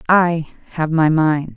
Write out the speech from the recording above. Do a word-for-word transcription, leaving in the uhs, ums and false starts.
I have my mind.